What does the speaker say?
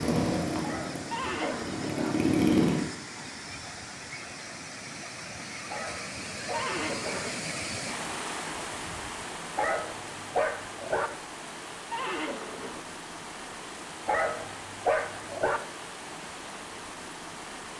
(no speech)